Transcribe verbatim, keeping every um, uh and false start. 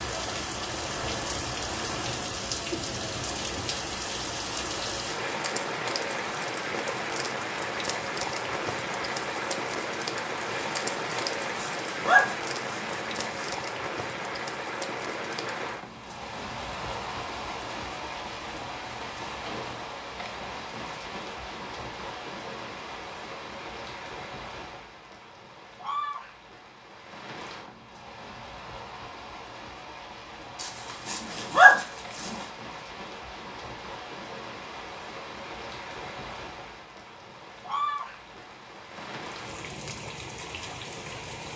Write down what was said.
(no speech)